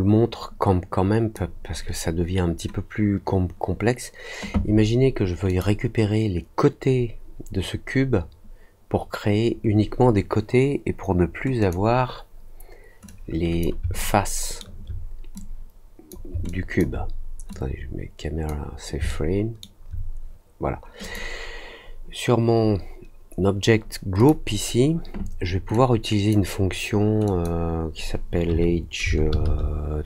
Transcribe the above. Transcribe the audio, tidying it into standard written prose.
Je vous montre quand même, parce que ça devient un petit peu plus complexe. Imaginez que je veuille récupérer les côtés de ce cube pour créer uniquement des côtés et pour ne plus avoir les faces du cube. Attendez, je mets caméra save frame. Voilà. Sur mon object group ici, je vais pouvoir utiliser une fonction qui s'appelle edge